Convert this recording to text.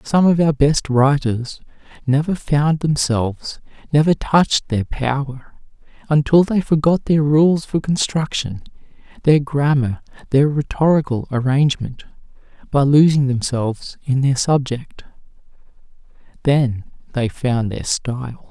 Some of our best writers never found themselves, never touched their power, until they forgot their rules for construction, their grammar, their rhetorical arrangement, by losing themselves in their subject. Then they found their style.